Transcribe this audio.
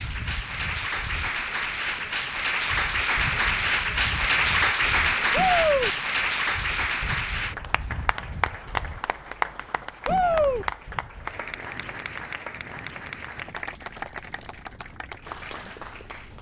(no speech)